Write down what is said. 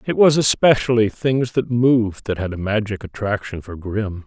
It was especially things that moved that had a magic attraction for Grimm.